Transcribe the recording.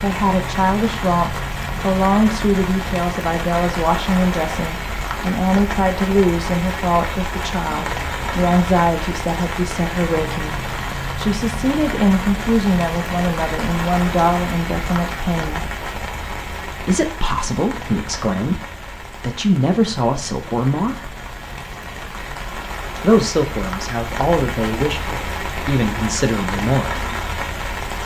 I had a childish romp, prolonged through the details of Idella's washing and dressing, and Annie tried to lose in her thought with the child the anxieties that had beset her waking. She succeeded in confusing them with one another in one dull and definite pain. "Is it possible," he exclaimed, "that you never saw a silkworm moth?" "Those silkworms have all that they wish for, even considerably more."